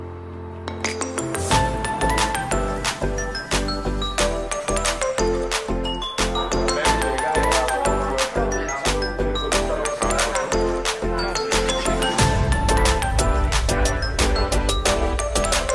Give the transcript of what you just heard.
(no speech)